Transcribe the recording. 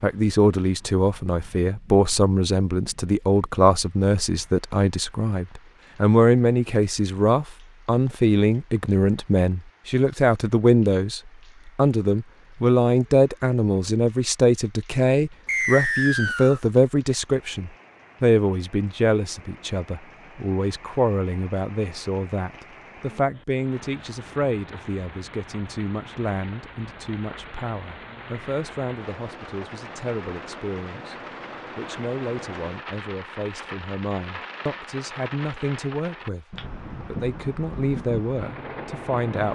fact, these orderlies too often, I fear, bore some resemblance to the old class of nurses that I described, and were in many cases rough, unfeeling, ignorant men. She looked out of the windows. Under them were lying dead animals in every state of decay, refuse and filth of every description. They have always been jealous of each other, always quarrelling about this or that, the fact being that each is afraid of the others getting too much land and too much power. Her first round of the hospitals was a terrible experience, which no later one ever effaced from her mind. Doctors had nothing to work with, but they could not leave their work to find out